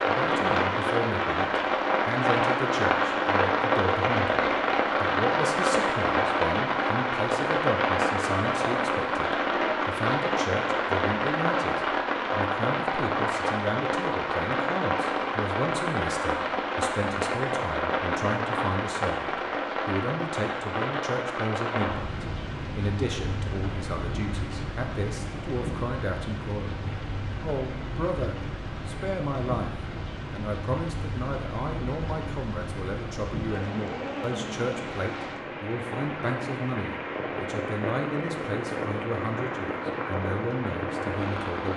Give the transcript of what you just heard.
Back to God before midnight, Hans entered the church and locked the door behind him. But what was his surprise when, in place of the darkness and silence he expected, he found the church brilliantly lighted, and a crowd of people sitting round a table playing cards. There was once a minister who spent his whole time in trying to find a servant who would undertake to ring the church bells at midnight, in addition to all his other duties. At this, the dwarf cried out imploringly, "Oh, brother, spare my life, and I promise that neither I nor my comrades will ever trouble you any more. Those church plate, you will find banks of money, which have been lying in this place for over 100 years, and no one knows to whom it all belongs."